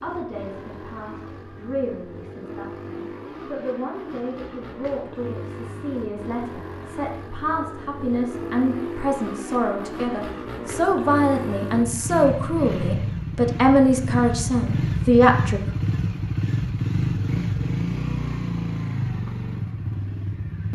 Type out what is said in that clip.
Other days had passed drearily since that day, but the one day that had brought with it Cecilia's letter set past happiness and present sorrow together so violently and so cruelly that Emily's courage sank, theatrical.